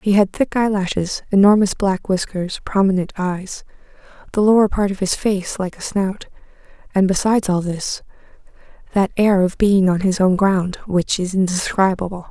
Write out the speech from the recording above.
He had thick eyelashes, enormous black whiskers, prominent eyes, the lower part of his face like a snout, and besides all this, that air of being on his own ground, which is indescribable.